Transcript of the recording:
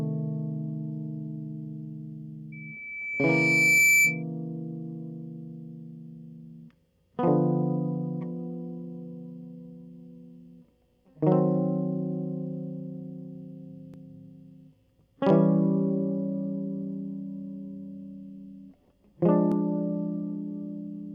(no speech)